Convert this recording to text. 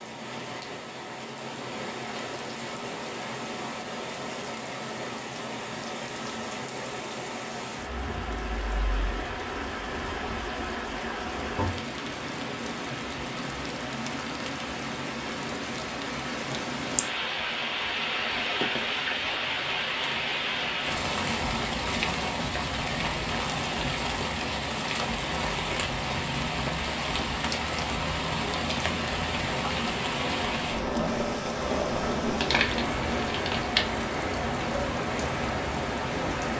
(no speech)